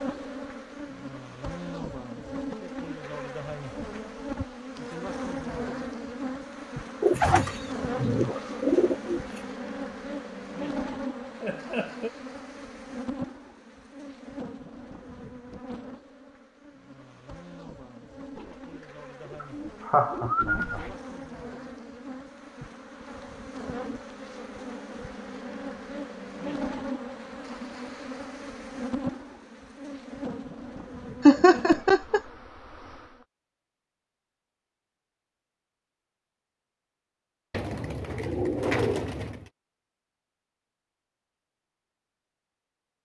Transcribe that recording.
(no speech)